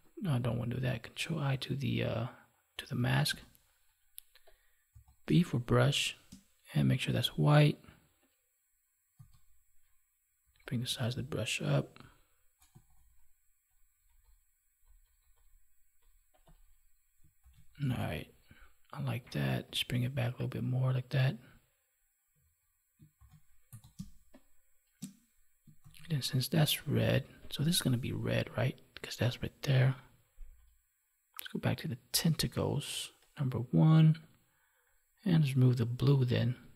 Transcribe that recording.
No, I don't want to do that. Control I to the mask. B for brush, and make sure that's white. Bring the size of the brush up. Alright, I like that. Just bring it back a little bit more like that. And since that's red, so this is going to be red, right? Because that's right there. Let's go back to the tentacles, number 1. And just remove the blue then.